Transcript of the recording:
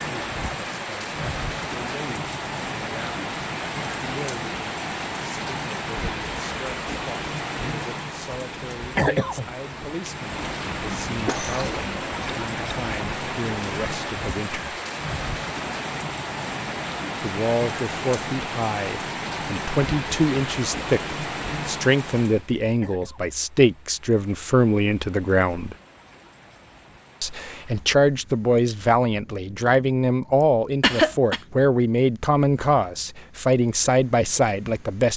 The walls were 4 feet high and 22 inches thick, strengthened at the angles by stakes driven firmly into the ground, and charged the boys valiantly, driving them all into the fort, where we made common cause, fighting side by side like the best